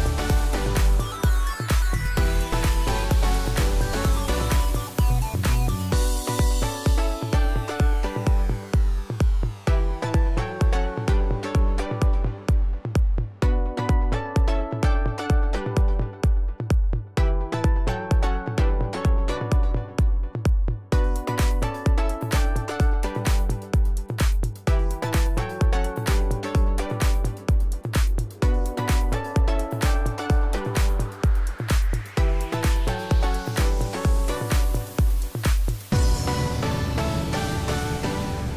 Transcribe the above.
(no speech)